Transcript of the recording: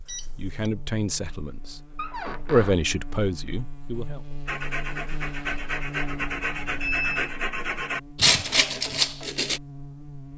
You can obtain settlements, or if any should oppose you, we will help.